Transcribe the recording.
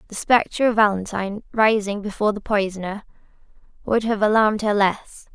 The spectre of Valentine, rising before the poisoner, would have alarmed her less.